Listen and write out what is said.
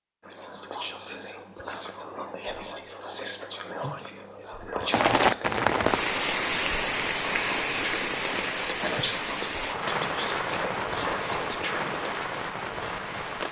(no speech)